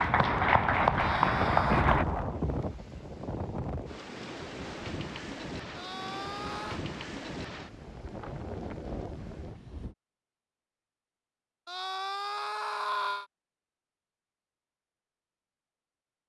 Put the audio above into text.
(no speech)